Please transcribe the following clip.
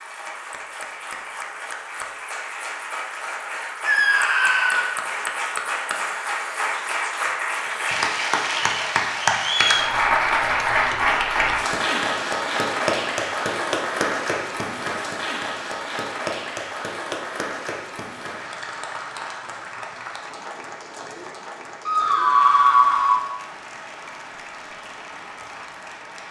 (no speech)